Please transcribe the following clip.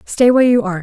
Stay where you are.